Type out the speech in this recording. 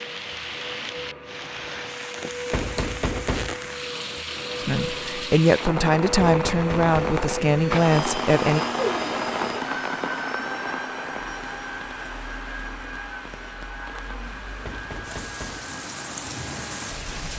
and yet from time to time turned round with a scanning glance at any